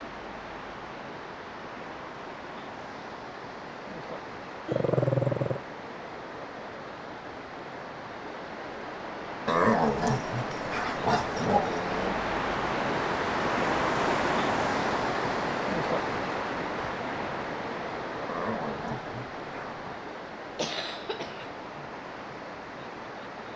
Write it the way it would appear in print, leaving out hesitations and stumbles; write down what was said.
(no speech)